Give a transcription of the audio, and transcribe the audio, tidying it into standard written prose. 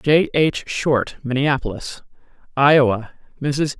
J.H. Short, Minneapolis. Iowa, Mrs.